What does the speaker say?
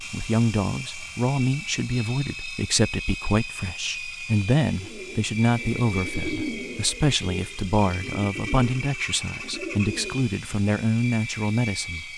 With young dogs, raw meat should be avoided, except it be quite fresh. And then, they should not be overfed, especially if debarred of abundant exercise and excluded from their own natural medicine.